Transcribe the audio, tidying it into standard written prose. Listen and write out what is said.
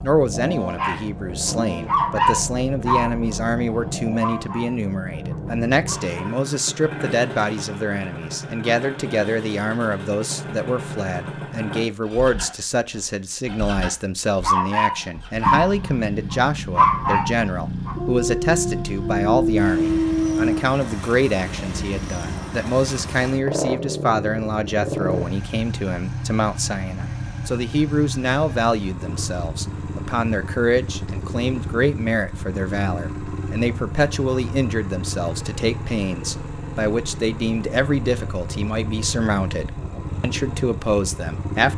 Nor was anyone of the Hebrews slain, but the slain of the enemy's army were too many to be enumerated. And the next day Moses stripped the dead bodies of their enemies, and gathered together the armor of those that were fled, and gave rewards to such as had signalized themselves in the action, and highly commended Joshua, their general, who was attested to by all the army, on account of the great actions he had done, that Moses kindly received his father-in-law Jethro when he came to him to Mount Sinai. So the Hebrews now valued themselves upon their courage and claimed great merit for their valor, and they perpetually injured themselves to take pains, by which they deemed every difficulty might be surmounted, ventured to oppose them.